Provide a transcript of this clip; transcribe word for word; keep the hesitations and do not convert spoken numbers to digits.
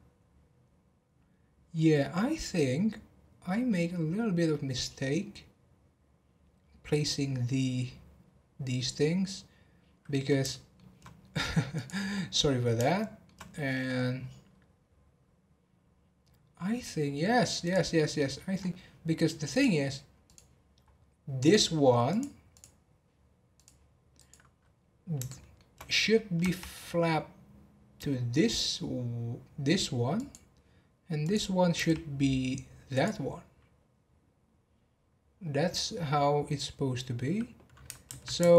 Yeah, I think I made a little bit of mistake placing the these things, because sorry for that. And I think yes, yes, yes, yes. I think because the thing is, this one should be flapped to this this one, and this one should be that one. That's how it's supposed to be. So